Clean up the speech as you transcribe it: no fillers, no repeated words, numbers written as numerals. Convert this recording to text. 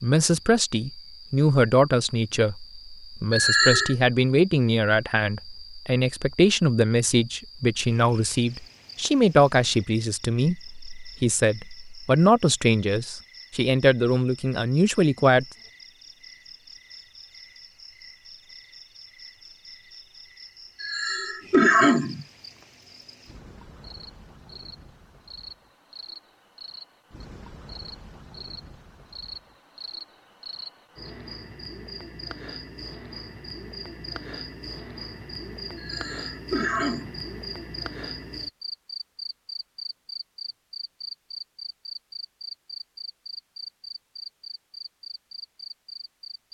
Mrs. Presty knew her daughter's nature. Mrs. Presty had been waiting near at hand, in expectation of the message which she now received. "She may talk as she pleases to me," he said, "but not to strangers." She entered the room looking unusually quiet.